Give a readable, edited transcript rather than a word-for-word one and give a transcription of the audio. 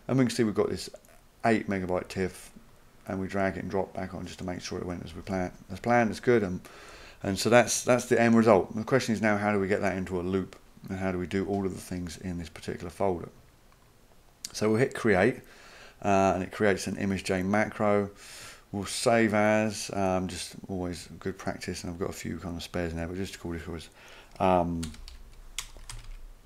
And we can see we've got this 8 megabyte TIFF, and we drag it and drop back on just to make sure it went as planned. It's good, and so that's the end result. The question is now, how do we get that into a loop, and how do we do all of the things in this particular folder? So we'll hit create, and it creates an ImageJ macro. We'll save as, just always good practice, and I've got a few kind of spares in there, but just to call this was